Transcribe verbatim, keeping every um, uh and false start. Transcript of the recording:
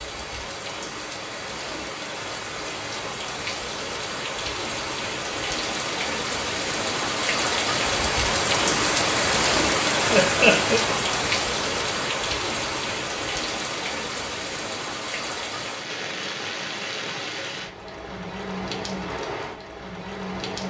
(no speech)